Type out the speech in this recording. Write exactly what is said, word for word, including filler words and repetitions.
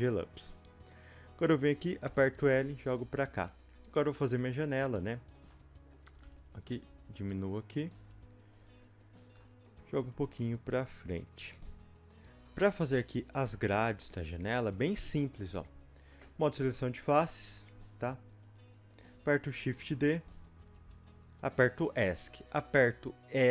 Gelumps. Agora eu venho aqui, aperto L, jogo para cá. Agora eu vou fazer minha janela, né? Aqui, diminuo aqui. Jogo um pouquinho para frente. Para fazer aqui as grades da janela, bem simples, ó. Modo seleção de faces, tá? Aperto Shift D. Aperto ESC. Aperto E.